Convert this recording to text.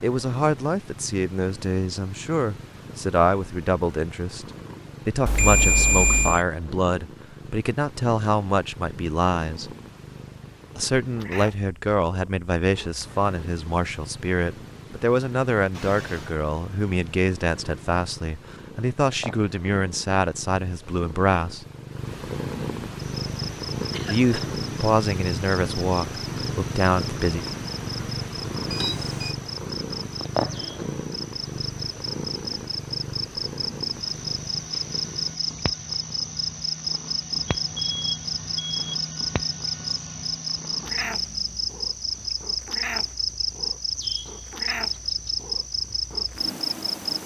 "It was a hard life at sea in those days, I'm sure," said I with redoubled interest. They talked much of smoke, fire, and blood, but he could not tell how much might be lies. A certain light-haired girl had made vivacious fun of his martial spirit, but there was another and darker girl whom he had gazed at steadfastly, and he thought she grew demure and sad at sight of his blue and brass. The youth, pausing in his nervous walk, looked down at the busy.